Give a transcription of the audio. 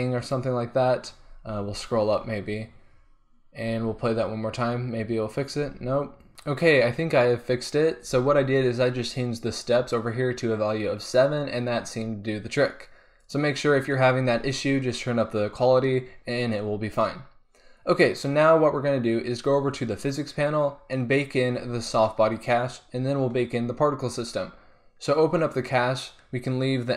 or something like that. We'll scroll up maybe, and we'll play that one more time. Maybe it'll fix it. Nope. Okay, I think I have fixed it. So what I did is I just changed the steps over here to a value of 7, and that seemed to do the trick. So make sure if you're having that issue, just turn up the quality and it will be fine. Okay, so now what we're going to do is go over to the physics panel and bake in the soft body cache, and then we'll bake in the particle system. So open up the cache. We can leave the